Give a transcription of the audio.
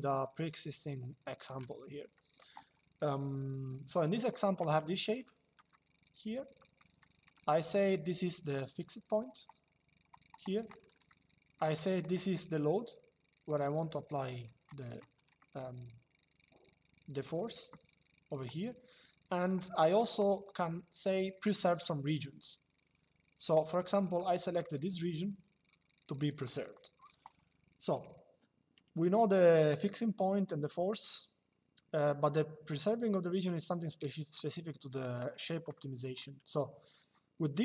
the pre-existing example here. So in this example, I have this shape here. I say this is the fixed point here. I say this is the load where I want to apply the force over here. And I also can say preserve some regions. So for example, I selected this region to be preserved. So we know the fixing point and the force, but the preserving of the region is something specific to the shape optimization. So with this